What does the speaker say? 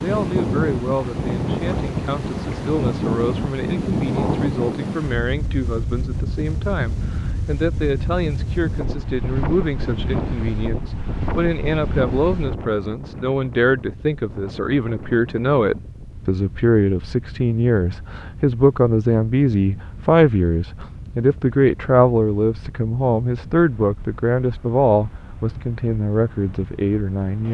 They all knew very well that the enchanting Countess's illness arose from an inconvenience resulting from marrying 2 husbands at the same time, and that the Italian's cure consisted in removing such inconvenience, but in Anna Pavlovna's presence no one dared to think of this or even appear to know it. Is a period of 16 years, his book on the Zambesi 5 years, and if the great traveler lives to come home, his 3rd book, the grandest of all, must contain the records of 8 or 9 years.